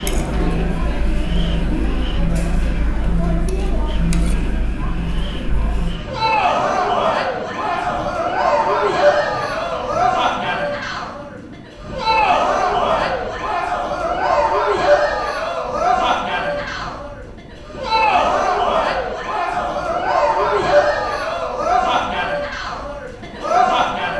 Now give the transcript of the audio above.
(no speech)